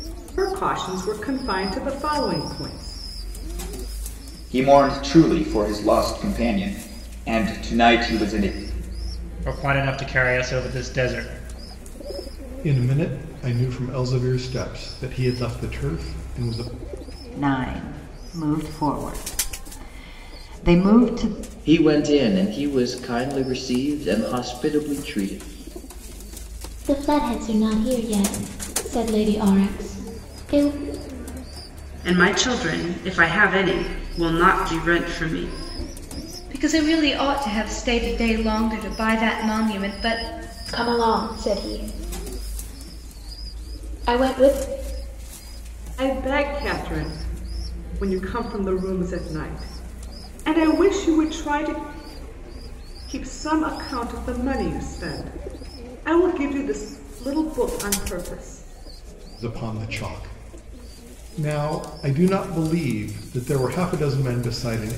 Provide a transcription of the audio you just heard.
Her cautions were confined to the following points. He mourned truly for his lost companion, and tonight he was in it. Or quite enough to carry us over this desert. In a minute, I knew from Elsevier's steps that he had left the turf and was 9. Moved forward. They moved to... He went in, and he was kindly received and hospitably treated. The Flatheads are not here yet, said Lady Aurex. And my children, if I have any, will not be rent from me. Because I really ought to have stayed a day longer to buy that monument, but... Come along, said he. I went with... I beg, Catherine, when you come from the rooms at night, and I wish you would try to keep some account of the money you spend. I will give you this little book on purpose. Upon the chalk. Now, I do not believe that there were half a dozen men beside an